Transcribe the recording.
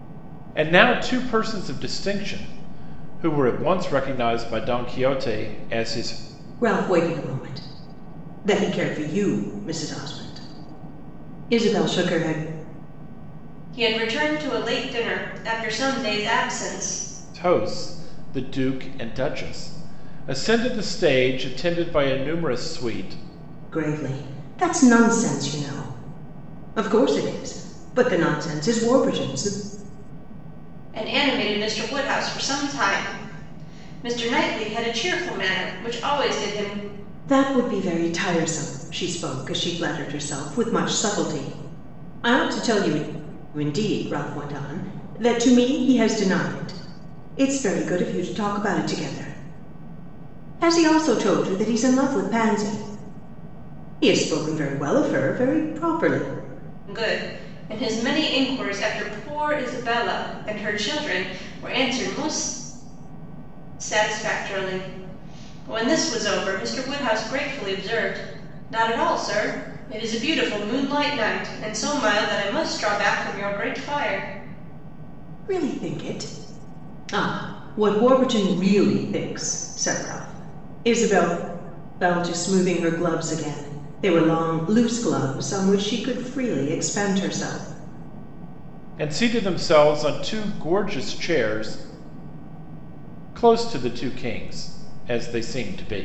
And now two persons of distinction, who were at once recognized by Don Quixote as his... Ralph waited a moment. That he cared for you, Mrs. Osmond. Isabel shook her head. He had returned to a late dinner after some days' absence. Hosts, the Duke and Duchess, ascended the stage attended by a numerous suite. Gravely, that's nonsense, you know. Of course it is, but the nonsense is Warburton's. And animated Mr. Woodhouse for some time. Mr. Knightley had a cheerful manner, which always did him... That would be very tiresome, she spoke as she flattered herself with much subtlety. I ought to tell you, indeed, Ralph went on, that to me he has denied. It's very good of you to talk about it together. Has he also told you that he's in love with Pansy? He has spoken very well of her, very properly. Good. And his many inquiries after poor Isabella and her children were answered most satisfactorily. When this was over, Mr. Woodhouse gratefully observed, "Not at all, sir. It is a beautiful moonlight night, and so mild that I must draw back from your great fire." Really think it? Ah, what Warburton really thinks, said Ralph. Isabel fell to smoothing her gloves again. They were long, loose gloves on which she could freely expend herself. And seated themselves on two gorgeous chairs close to the two kings, as they seemed to be.